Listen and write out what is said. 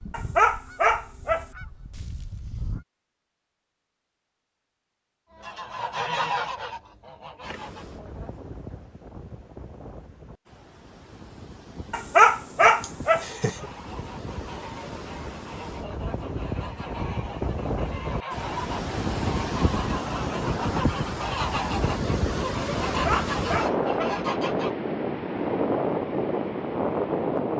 (no speech)